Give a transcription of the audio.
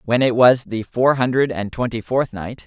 When it was the 424th night,